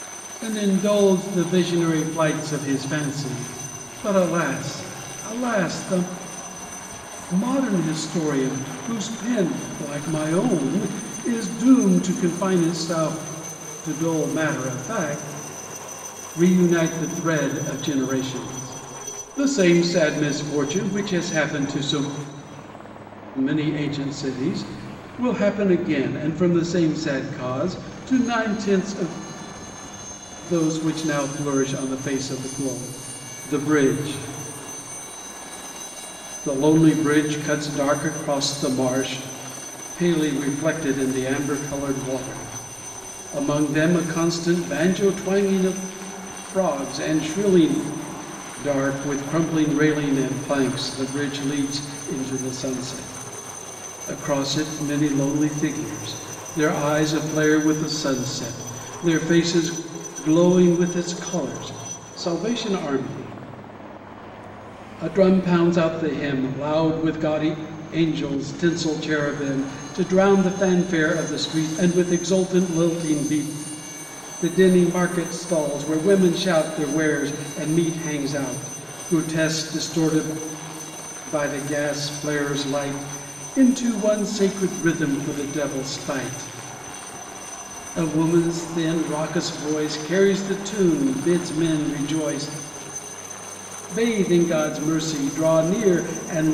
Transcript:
and indulged the visionary flights of his fancy. But alas, the modern historian, whose pen, like my own, is doomed to confine itself to dull matter of fact, reunite the thread of generations. The same sad misfortune which has happened to so many ancient cities will happen again, and from the same sad cause, to 9/10 of those which now flourish on the face of the globe. The bridge. The lonely bridge cuts dark across the marsh, palely reflected in the amber-colored water. Among them a constant banjo twanging of frogs and shrilling. Dark with crumbling railing and planks, the bridge leads into the sunset. Across it, many lonely figures, their eyes aflare with the sunset, their faces glowing with its colors. Salvation Army. A drum pounds out the hymn, loud with gaudy angels, tinsel cherubim, to drown the fanfare of the street, and with exultant lilting beat the dinning market stalls where women shout their wares and meat hangs out, grotesque, distorted by the gas flare's light, into one sacred rhythm for the devil's spite. A woman's thin, raucous voice carries the tune, bids men rejoice. Bathe in God's mercy, draw near and